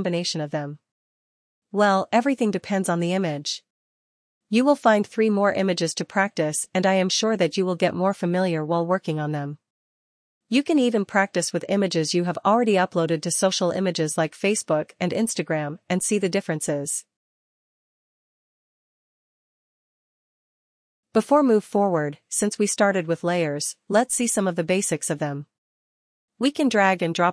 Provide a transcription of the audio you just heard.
combination of them? Well, everything depends on the image. You will find 3 more images to practice, and I am sure that you will get more familiar while working on them. You can even practice with images you have already uploaded to social images like Facebook and Instagram and see the differences. Before move forward, since we started with layers, let's see some of the basics of them. We can drag and drop